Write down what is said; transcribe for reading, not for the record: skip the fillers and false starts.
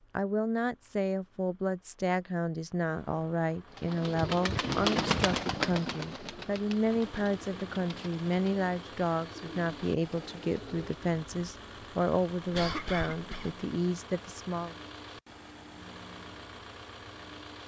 I will not say a full-blood staghound is not all right in a level, unobstructed country, but in many parts of the country many large dogs would not be able to get through the fences or over the rough ground with the ease that the small